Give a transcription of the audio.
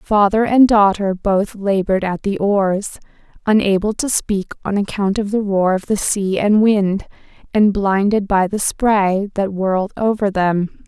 Father and daughter both labored at the oars, unable to speak on account of the roar of the sea and wind, and blinded by the spray that whirled over them.